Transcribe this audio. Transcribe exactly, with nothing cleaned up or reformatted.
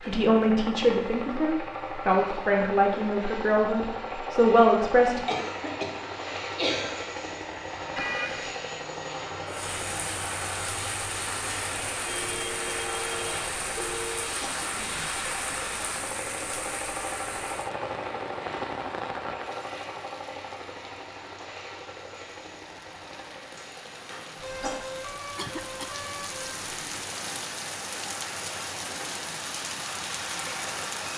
Did he only teach her to think of him? Felt frank liking of her girlhood, so well expressed.